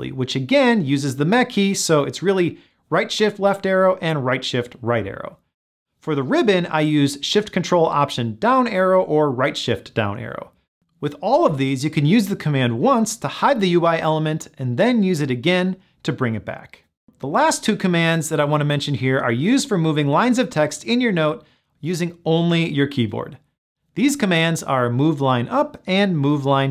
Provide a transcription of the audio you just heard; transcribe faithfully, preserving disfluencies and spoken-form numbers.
which again uses the mech key, so it's really right shift left arrow and right shift right arrow. For the ribbon, I use shift control option down arrow or right shift down arrow. With all of these, you can use the command once to hide the U I element and then use it again to bring it back. The last two commands that I want to mention here are used for moving lines of text in your note using only your keyboard. These commands are move line up and move line